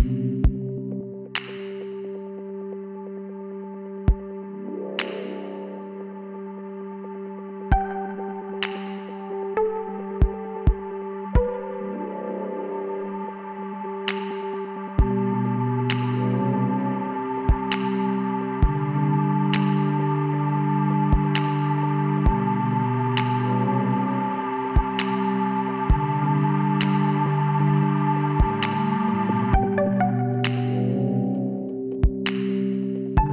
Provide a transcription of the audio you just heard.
(no speech)